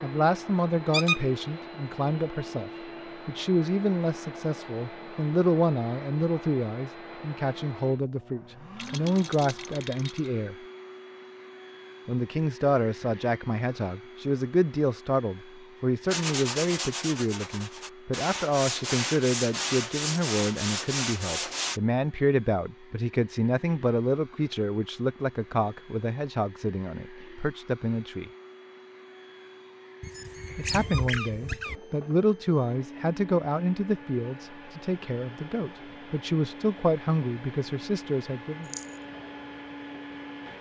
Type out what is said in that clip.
At last the mother got impatient and climbed up herself, but she was even less successful than Little One Eye and Little Three Eyes in catching hold of the fruit, and only grasped at the empty air. When the king's daughter saw Jack my Hedgehog, she was a good deal startled, for he certainly was very peculiar looking, but after all she considered that she had given her word and it couldn't be helped. The man peered about, but he could see nothing but a little creature which looked like a cock with a hedgehog sitting on it, perched up in a tree. It happened one day that Little Two Eyes had to go out into the fields to take care of the goat, but she was still quite hungry because her sisters had given her